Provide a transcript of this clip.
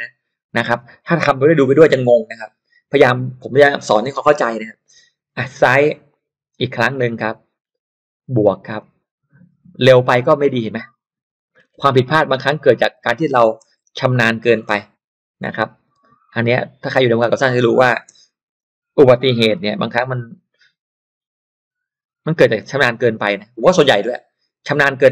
นะครับถ้าทำไปด้วยดูไปด้วยจะงงนะครับพยายามผมจะสอนให้เขาเข้าใจนะครับไซส์อีกครั้งหนึ่งครับบวกครับเร็วไปก็ไม่ดีเห็นไหมความผิดพลาดบางครั้งเกิดจากการที่เราชำนาญเกินไปนะครับอันนี้ถ้าใครอยู่ในวงการก่อสร้างจะรู้ว่าอุบัติเหตุเนี่ยบางครั้งมันเกิดจากชำนาญเกินไปนะผมว่าส่วนใหญ่ด้วยชำนาญเกิน